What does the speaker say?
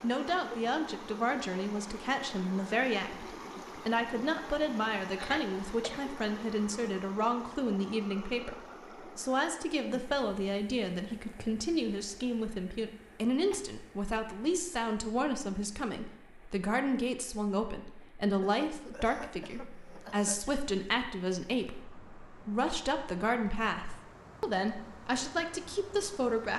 No doubt the object of our journey was to catch him in the very act, and I could not but admire the cunning with which my friend had inserted a wrong clue in the evening paper, so as to give the fellow the idea that he could continue his scheme with impunity. In an instant, without the least sound to warn us of his coming, the garden gate swung open, and a lithe, dark figure, as swift and active as an ape, rushed up the garden path. Well then, I should like to keep this photograph